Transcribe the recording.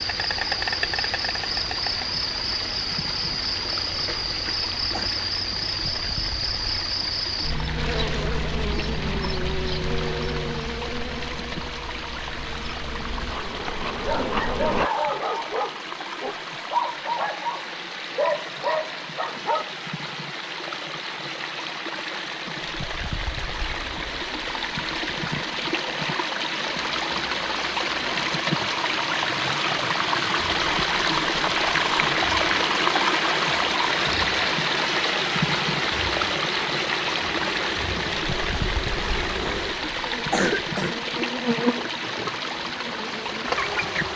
(no speech)